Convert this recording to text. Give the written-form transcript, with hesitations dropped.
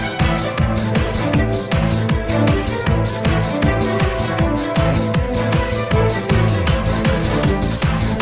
(no speech)